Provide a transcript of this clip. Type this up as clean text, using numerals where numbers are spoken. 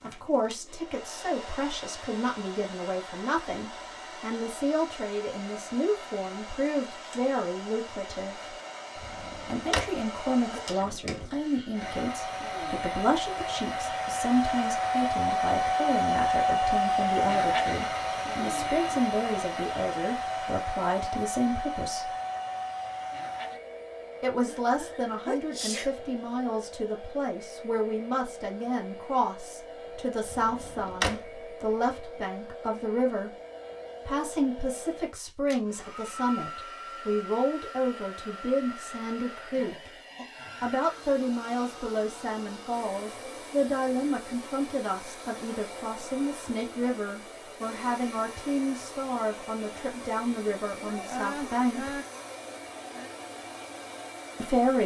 Of course, tickets so precious could not be given away for nothing, and the seal trade in this new form proved very lucrative. An entry in Cormac's glossary plainly indicates that the blush of the cheeks is sometimes heightened by a coloring matter obtained from the elder tree, and the sprigs and berries of the elder were applied to the same purpose. It was less than 150 miles to the place where we must again cross to the south side, the left bank of the river. Passing Pacific Springs at the summit, we rolled over to Big Sandy Creek. About 30 miles below Salmon Falls, the dilemma confronted us of either crossing the Snake River or having our team starve on the trip down the river on the south bank. The ferry